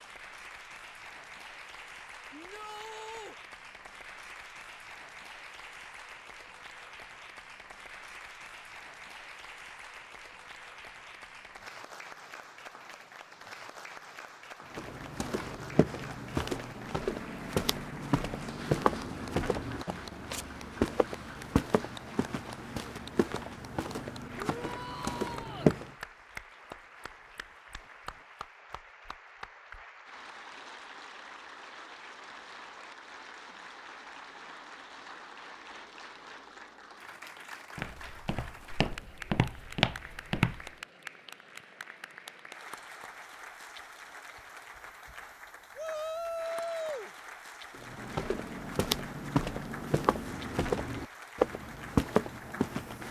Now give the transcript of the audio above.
No!